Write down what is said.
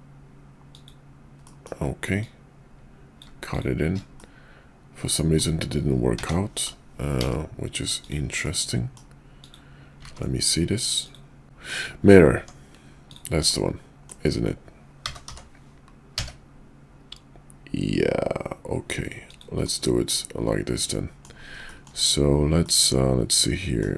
Okay. Cut it in. For some reason it didn't work out, which is interesting. Let me see this. Mirror. That's the one, isn't it? Yeah, okay. Let's do it like this then. So let's see here.